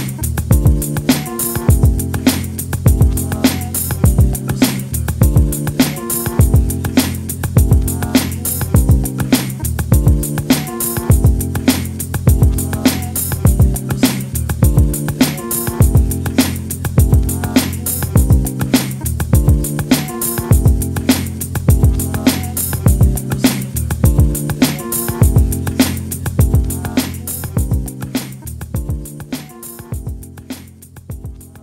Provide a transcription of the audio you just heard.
(no speech)